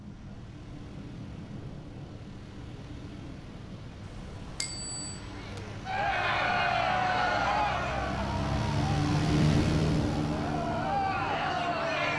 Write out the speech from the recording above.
(no speech)